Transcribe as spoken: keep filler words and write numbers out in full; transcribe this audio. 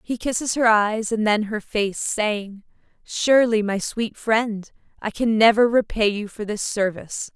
He kisses her eyes and then her face, saying, "Surely, my sweet friend, I can never repay you for this service."